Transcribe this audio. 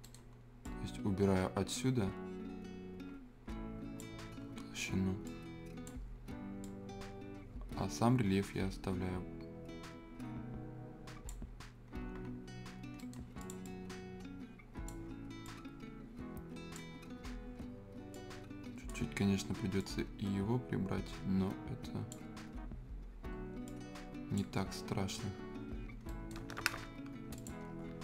То есть убираю отсюда толщину, а сам рельеф я оставляю. Чуть-чуть, конечно, придется и его прибрать, но это не так страшно.